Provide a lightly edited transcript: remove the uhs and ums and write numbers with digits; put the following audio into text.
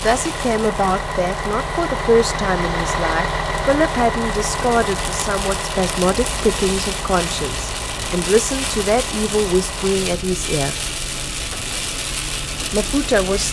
Thus it came about that, not for the first time in his life, Philip hadn't discarded the somewhat spasmodic prickings of conscience, and listened to that evil whispering at his ear. Maputa was